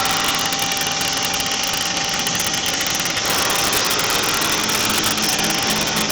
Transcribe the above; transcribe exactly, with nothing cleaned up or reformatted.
(no speech)